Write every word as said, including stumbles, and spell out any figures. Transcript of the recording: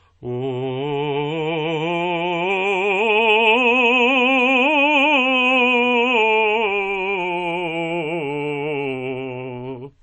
(no speech)